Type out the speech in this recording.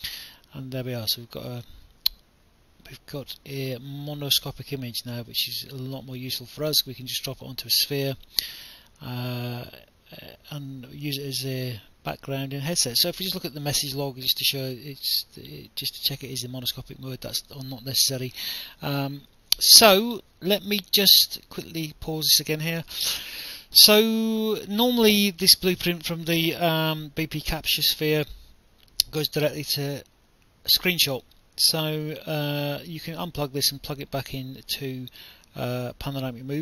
And there we are. So we've got a monoscopic image now, which is a lot more useful for us. We can just drop it onto a sphere and use it as a background in headset. So if we just look at the message log, just to show just to check it is in monoscopic mode, that's not necessary. So let me just quickly pause this again here. So normally this blueprint from the BP Capture Sphere goes directly to a screenshot. So you can unplug this and plug it back into Panoramic Move.